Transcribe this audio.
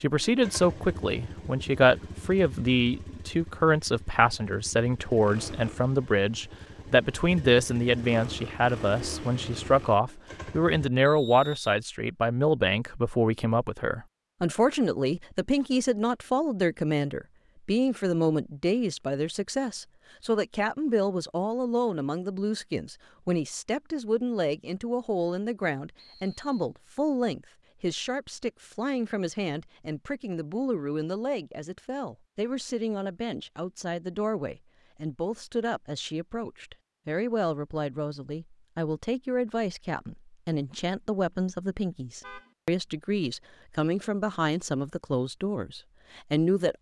She proceeded so quickly when she got free of the two currents of passengers setting towards and from the bridge that between this and the advance she had of us when she struck off, we were in the narrow waterside street by Millbank before we came up with her. Unfortunately, the Pinkies had not followed their commander, being for the moment dazed by their success, so that Cap'n Bill was all alone among the Blueskins when he stepped his wooden leg into a hole in the ground and tumbled full length, his sharp stick flying from his hand and pricking the Boolooroo in the leg as it fell. They were sitting on a bench outside the doorway, and both stood up as she approached. "Very well," replied Rosalie. "I will take your advice, Captain, and enchant the weapons of the Pinkies." Various degrees coming from behind some of the closed doors, and knew that